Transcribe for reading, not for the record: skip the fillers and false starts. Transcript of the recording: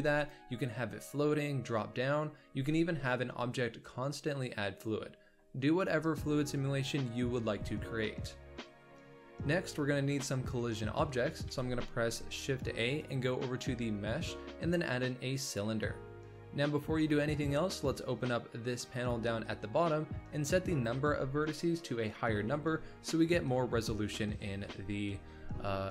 that. You can have it floating, drop down. You can even have an object constantly add fluid. Do whatever fluid simulation you would like to create. Next, we're going to need some collision objects, so I'm going to press Shift A and go over to the mesh and then add in a cylinder. Now before you do anything else, let's open up this panel down at the bottom and set the number of vertices to a higher number so we get more resolution in the